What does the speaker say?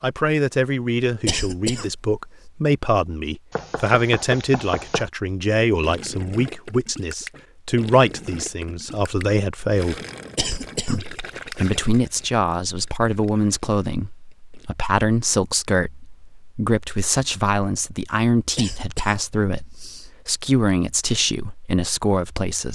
I pray that every reader who shall read this book may pardon me for having attempted, like a chattering jay or like some weak witness, to write these things after they had failed. And between its jaws was part of a woman's clothing, a patterned silk skirt, gripped with such violence that the iron teeth had passed through it, skewering its tissue in a score of places.